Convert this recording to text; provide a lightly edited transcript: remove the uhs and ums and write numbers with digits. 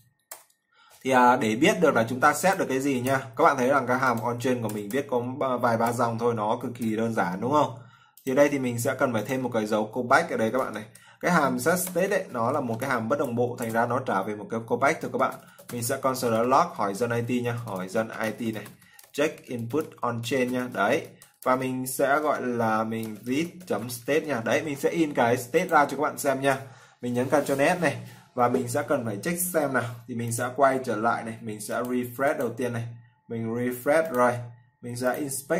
Thì để biết được là chúng ta set được cái gì nha. Các bạn thấy rằng cái hàm on chain của mình viết có vài ba dòng thôi, nó cực kỳ đơn giản đúng không? Thì đây thì mình sẽ cần phải thêm một cái dấu callback ở đây các bạn này. Cái hàm set state ấy, nó là một cái hàm bất đồng bộ, thành ra nó trả về một cái callback thôi các bạn. Mình sẽ consider log hỏi dân IT nha, hỏi dân IT này, check input on chain nha, đấy. Và mình sẽ gọi là mình read.state nha, đấy, mình sẽ in cái state ra cho các bạn xem nha. Mình nhấn Ctrl S này và mình sẽ cần phải check xem nào, thì mình sẽ quay trở lại này, mình sẽ refresh đầu tiên này, mình refresh rồi, mình sẽ inspect